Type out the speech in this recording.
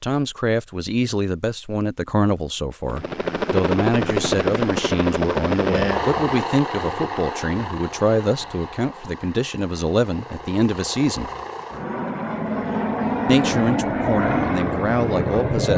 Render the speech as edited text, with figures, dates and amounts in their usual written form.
Tom's craft was easily the best one at the carnival so far, though the managers said other machines were on the way. What would we think of a football trainer who would try thus to account for the condition of his 11 at the end of a season? Nature into a corner and then growled like all possessed.